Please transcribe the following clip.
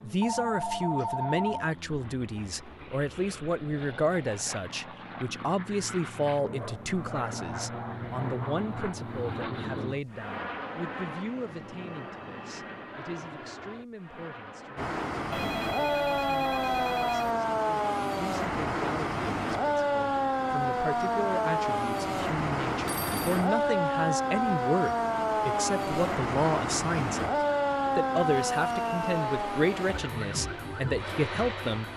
These are a few of the many actual duties, or at least what we regard as such, which obviously fall into two classes, on the one principle that we have laid down. With the view of attaining to this, it is of extreme importance to from the particular attributes of human nature, for nothing has any worth except what the law assigns it, that others have to contend with great wretchedness, and that he can help them